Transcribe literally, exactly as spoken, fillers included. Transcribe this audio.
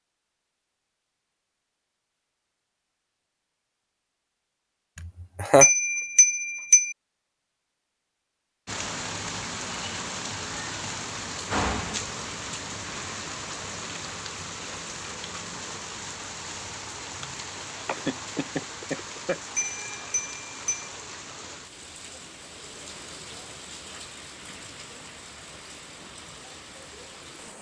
(no speech)